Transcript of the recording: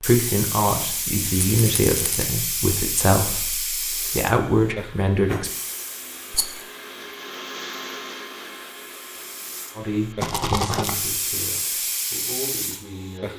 Truth in art is the unity of the thing with itself, the outward rendered body all that is really